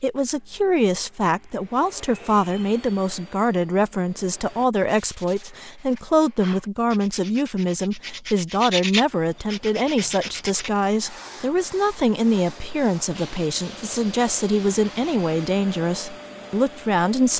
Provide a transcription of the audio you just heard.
It was a curious fact that whilst her father made the most guarded references to all their exploits and clothed them with garments of euphemism, his daughter never attempted any such disguise. There was nothing in the appearance of the patient to suggest that he was in any way dangerous. He looked round and